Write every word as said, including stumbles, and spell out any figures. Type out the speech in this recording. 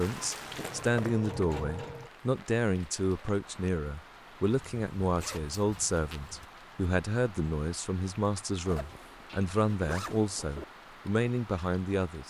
Standing in the doorway, not daring to approach nearer, were looking at Noirtier's old servant, who had heard the noise from his master's room, and run there also, remaining behind the others.